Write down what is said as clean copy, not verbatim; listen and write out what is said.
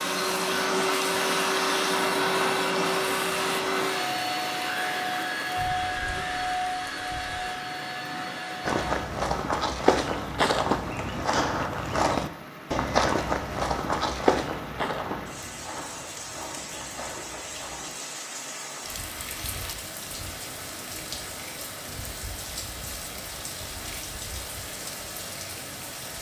(no speech)